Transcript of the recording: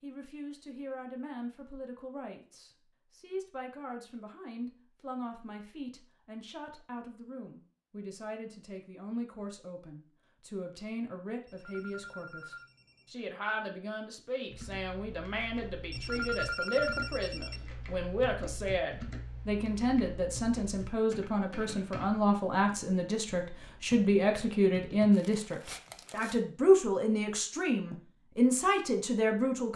He refused to hear our demand for political rights. Seized by guards from behind, flung off my feet, and shot out of the room. We decided to take the only course open, to obtain a writ of habeas corpus. She had hardly begun to speak, saying we demanded to be treated as political prisoners, when Whitaker said, they contended that sentence imposed upon a person for unlawful acts in the district should be executed in the district. Acted brutal in the extreme, incited to their brutal